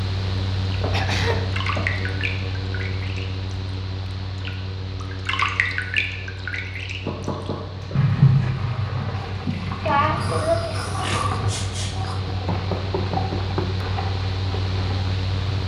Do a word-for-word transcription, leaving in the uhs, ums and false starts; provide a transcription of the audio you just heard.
(no speech)